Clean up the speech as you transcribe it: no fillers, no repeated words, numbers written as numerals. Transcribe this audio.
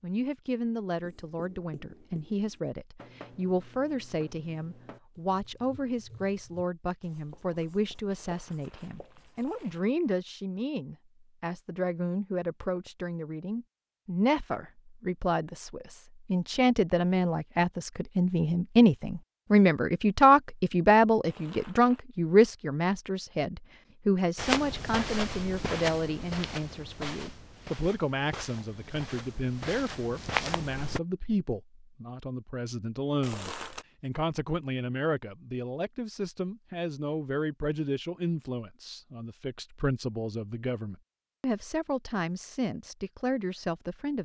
When you have given the letter to Lord de Winter, and he has read it, you will further say to him, "Watch over his Grace Lord Buckingham, for they wish to assassinate him." "And what dream does she mean?" asked the dragoon who had approached during the reading. "Never," replied the Swiss, enchanted that a man like Athos could envy him anything. "Remember, if you talk, if you babble, if you get drunk, you risk your master's head, who has so much confidence in your fidelity and who answers for you." The political maxims of the country depend, therefore, on the mass of the people, not on the president alone. And consequently, in America, the elective system has no very prejudicial influence on the fixed principles of the government. You have several times since declared yourself the friend of